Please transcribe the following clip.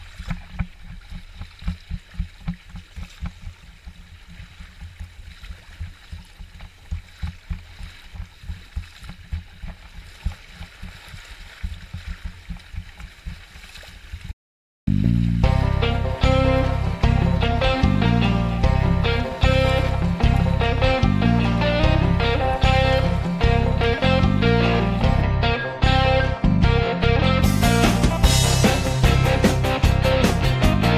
(no speech)